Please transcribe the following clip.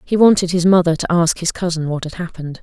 He wanted his mother to ask his cousin what had happened.